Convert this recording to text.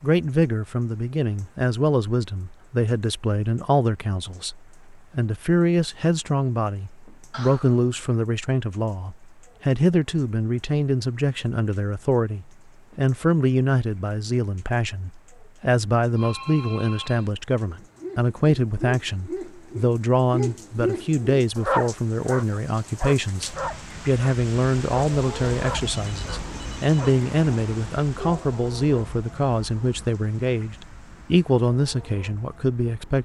Great vigor from the beginning, as well as wisdom, they had displayed in all their counsels, and a furious, headstrong body, broken loose from the restraint of law, had hitherto been retained in subjection under their authority, and firmly united by zeal and passion, as by the most legal and established government, unacquainted with action, though drawn but a few days before from their ordinary occupations, yet having learned all military exercises, and being animated with unconquerable zeal for the cause in which they were engaged, equaled on this occasion what could be expected